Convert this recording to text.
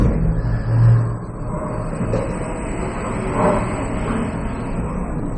(no speech)